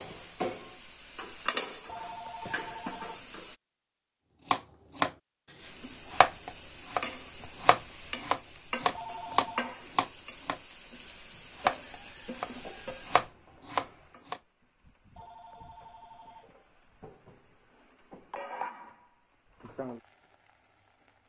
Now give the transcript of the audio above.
Jangan